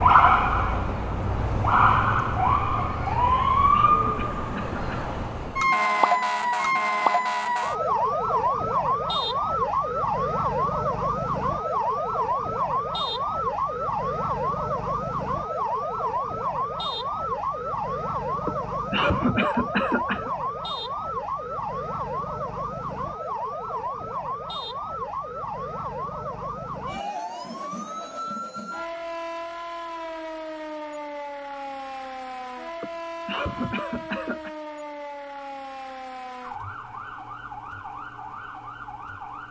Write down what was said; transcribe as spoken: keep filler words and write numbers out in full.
(no speech)